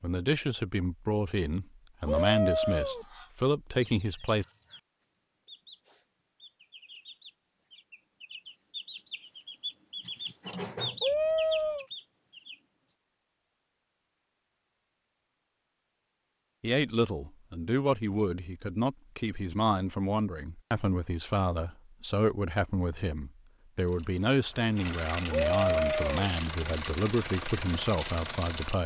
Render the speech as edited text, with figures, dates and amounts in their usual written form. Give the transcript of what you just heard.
When the dishes had been brought in and the man dismissed, Philip, taking his place, he ate little, and do what he would, he could not keep his mind from wandering. What happened with his father, so it would happen with him. There would be no standing ground in the island for the man who had deliberately put himself outside the pale.